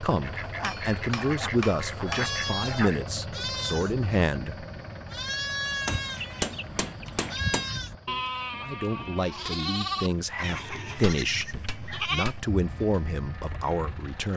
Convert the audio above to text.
Come and converse with us for just 5 minutes, sword in hand. I don't like to leave things half-finished, not to inform him of our return.